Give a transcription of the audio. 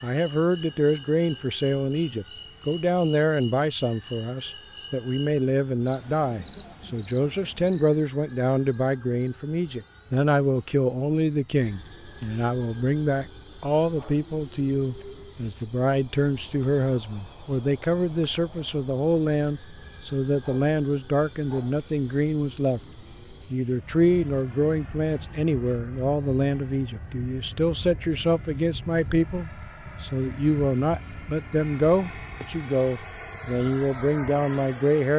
I have heard that there is grain for sale in Egypt. Go down there and buy some for us, that we may live and not die." So Joseph's 10 brothers went down to buy grain from Egypt. "Then I will kill only the king, and I will bring back all the people to you as the bride turns to her husband." For they covered the surface of the whole land, so that the land was darkened and nothing green was left, neither tree nor growing plants anywhere in all the land of Egypt. "Do you still set yourself against my people, so that you will not let them go? Let you go, then you will bring down my gray hair